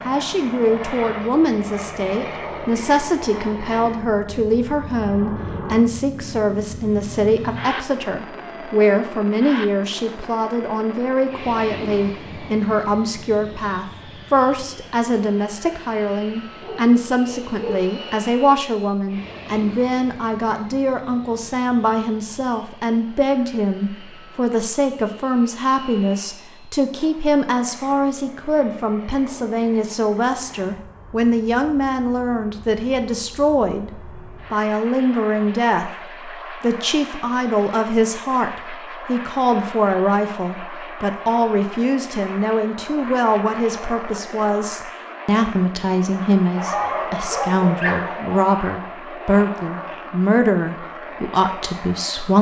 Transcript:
As she grew toward woman's estate, necessity compelled her to leave her home and seek service in the city of Exeter, where for many years she plodded on very quietly in her obscure path, first as a domestic hireling, and subsequently as a washerwoman. And then I got dear Uncle Sam by himself and begged him, for the sake of Firm's happiness, to keep him as far as he could from Pennsylvania Sylvester. When the young man learned that he had destroyed, by a lingering death, the chief idol of his heart, he called for a rifle, but all refused him, knowing too well what his purpose was, anathematizing him as a scoundrel, robber, burglar, murderer, who ought to be swung